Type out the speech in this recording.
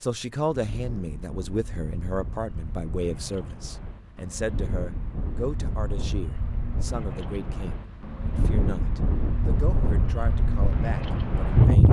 So she called a handmaid that was with her in her apartment by way of service, and said to her, "Go to Ardashir, son of the great king, and fear not." The goatherd tried to call it back, but in vain.